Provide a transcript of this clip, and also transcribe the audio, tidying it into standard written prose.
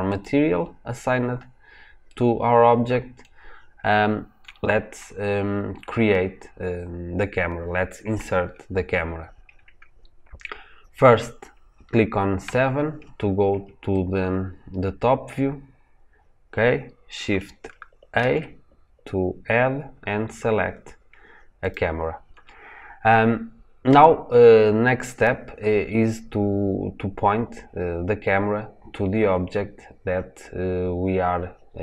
material assigned to our object. Let's create the camera. Let's insert the camera. First, click on 7 to go to the top view. Okay, Shift A to add and select a camera. Now next step is to point the camera to the object that we are